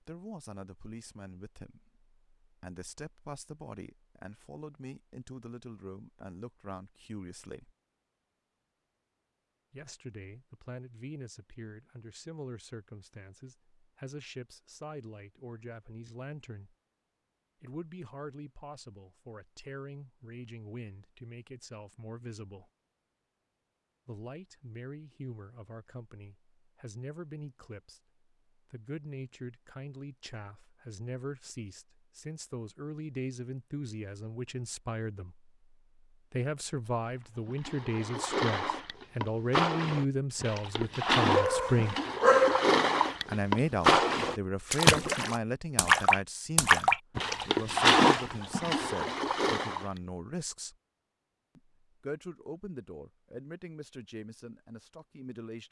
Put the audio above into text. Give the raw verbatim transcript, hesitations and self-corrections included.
There was another policeman with him, and they stepped past the body and followed me into the little room and looked round curiously. Yesterday, the planet Venus appeared under similar circumstances as a ship's sidelight or Japanese lantern. It would be hardly possible for a tearing, raging wind to make itself more visible. The light, merry humor of our company has never been eclipsed. The good-natured, kindly chaff has never ceased since those early days of enthusiasm which inspired them. They have survived the winter days of stress and already renew themselves with the coming of spring. And I made out they were afraid of my letting out that I had seen them, because Sir Gilbert himself said they could run no risks. Gertrude opened the door, admitting Mister Jameson and a stocky middle-aged